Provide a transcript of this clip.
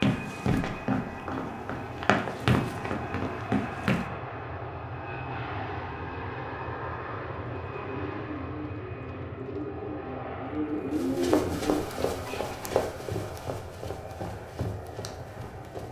(no speech)